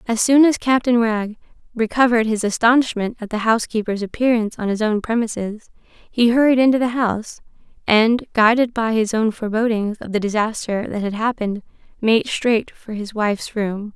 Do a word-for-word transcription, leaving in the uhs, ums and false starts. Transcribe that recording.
As soon as Captain Wragg recovered his astonishment at the housekeeper's appearance on his own premises, he hurried into the house, and, guided by his own forebodings of the disaster that had happened, made straight for his wife's room.